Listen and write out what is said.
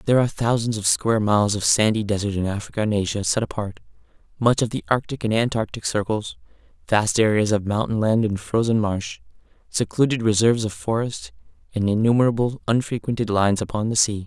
There are thousands of square miles of sandy desert in Africa and Asia set apart, much of the Arctic and Antarctic circles, vast areas of mountain land and frozen marsh, secluded reserves of forest, and innumerable unfrequented lines upon the sea.